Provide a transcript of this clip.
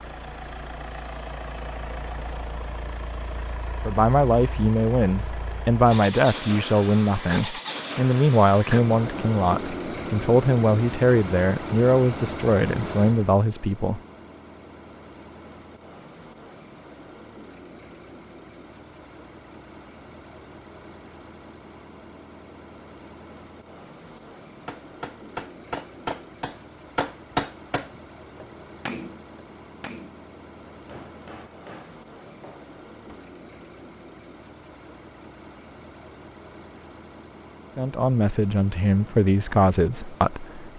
For by my life ye may win, and by my death ye shall win nothing. In the meanwhile came one to King Lot, and told him while he tarried there Nero was destroyed and slain with all his people. Sent on message unto him for these causes.